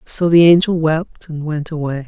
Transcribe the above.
So the angel wept and went away.